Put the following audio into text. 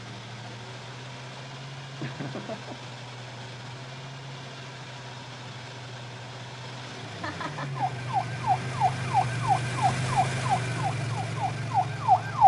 (no speech)